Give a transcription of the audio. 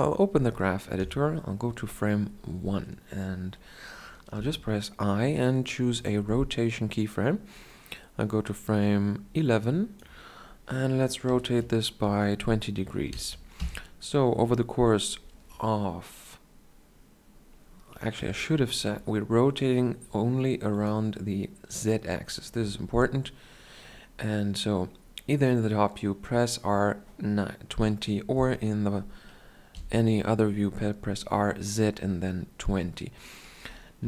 I'll open the graph editor, I'll go to frame 1, and I'll just press I and choose a rotation keyframe. I'll go to frame 11, and let's rotate this by 20 degrees. So over the course of, actually I should have said we're rotating only around the Z-axis. This is important. And so either in the top view press R20, or in the any other view press RZ and then 20.